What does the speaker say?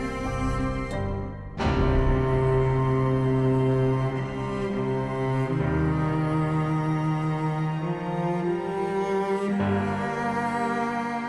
(no speech)